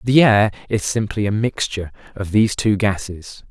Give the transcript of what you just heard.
The air is simply a mixture of these two gases.